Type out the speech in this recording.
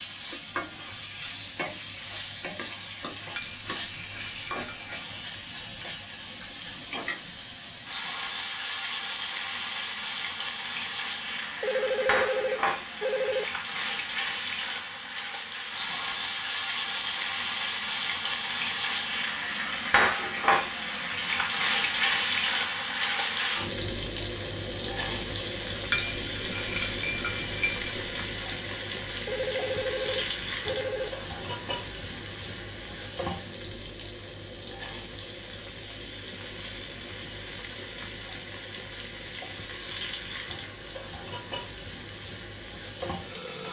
(no speech)